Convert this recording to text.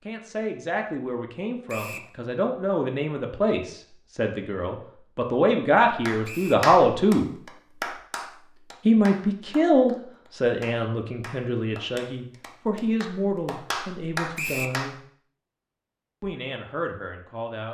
"Can't say exactly where we came from, because I don't know the name of the place," said the girl, "but the way we got here was through the hollow tube." "He might be killed," said Anne, looking tenderly at Shuggy, "for he is mortal and able to die." Queen Anne heard her and called out,